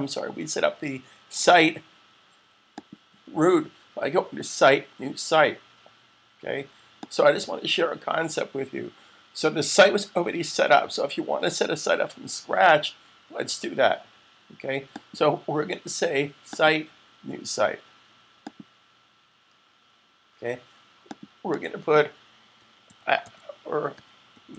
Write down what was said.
we set up the site root by going to site, new site. Okay, so I just want to share a concept with you. So the site was already set up. So if you want to set a site up from scratch, let's do that. Okay, so we're going to say site, new site. Okay, we're going to put our